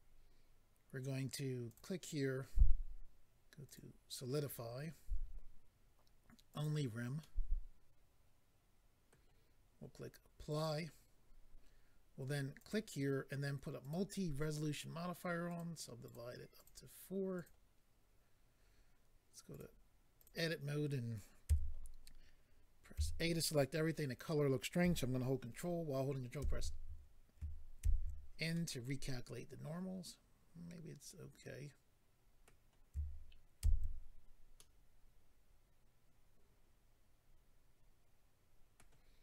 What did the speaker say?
We're going to click here, go to solidify, only rim. We'll click apply. We'll then click here and then put a multi-resolution modifier on, subdivide it up to 4. Let's go to edit mode and press A to select everything. The color looks strange, so I'm going to hold Control. While holding Control, press N to recalculate the normals. Maybe it's okay.